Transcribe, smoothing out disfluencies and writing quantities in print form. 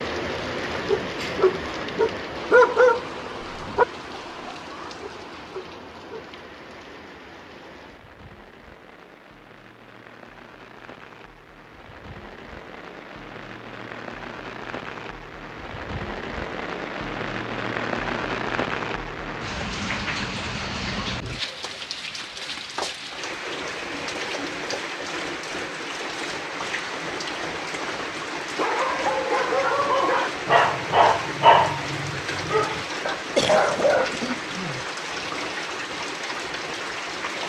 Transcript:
(no speech)